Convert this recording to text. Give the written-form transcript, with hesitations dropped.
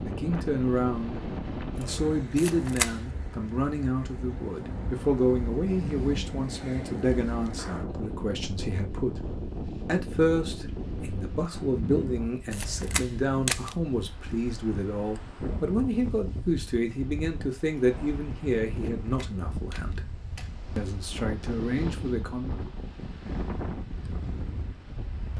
The king turned around and saw a bearded man come running out of the wood. Before going away, he wished once more to beg an answer to the questions he had put. At first, in the bustle of building and settling down, Pahom was pleased with it all, but when he got used to it, he began to think that even here he had not enough land. Doesn't strike to arrange for the economy.